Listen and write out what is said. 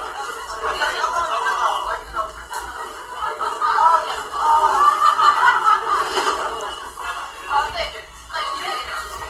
(no speech)